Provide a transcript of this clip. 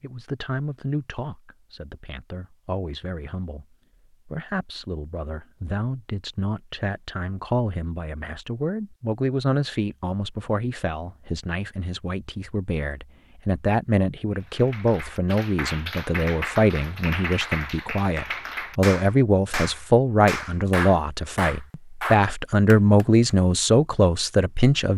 "It was the time of the new talk," said the panther, always very humble. "Perhaps, little brother, thou didst not that time call him by a master word?" Mowgli was on his feet almost before he fell. His knife and his white teeth were bared, and at that minute he would have killed both for no reason but that they were fighting when he wished them to be quiet, although every wolf has full right under the law to fight. Baffed under Mowgli's nose so close that a pinch of